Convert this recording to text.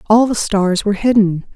All the stars were hidden.